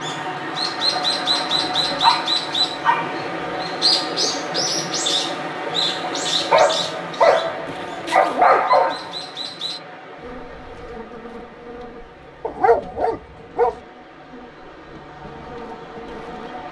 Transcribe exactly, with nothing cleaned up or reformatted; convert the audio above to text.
(no speech)